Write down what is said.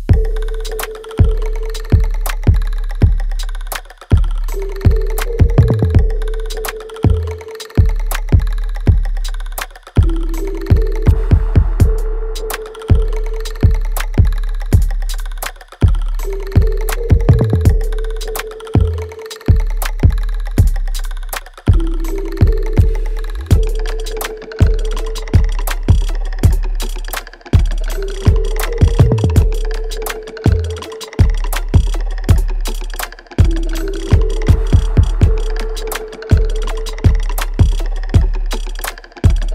(no speech)